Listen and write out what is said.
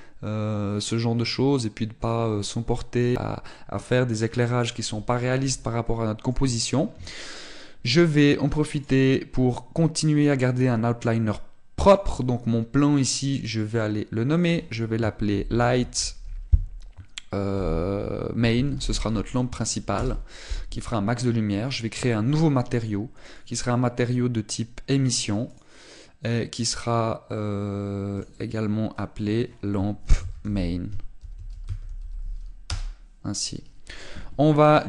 ce genre de choses, et puis de ne pas s'emporter à faire des éclairages qui ne sont pas réalistes par rapport à notre composition. Je vais en profiter pour continuer à garder un outliner propre. Donc mon plan ici, je vais aller le nommer, je vais l'appeler Light Main, ce sera notre lampe principale qui fera un max de lumière. Je vais créer un nouveau matériau qui sera un matériau de type émission et qui sera également appelé lampe main. Ainsi. On va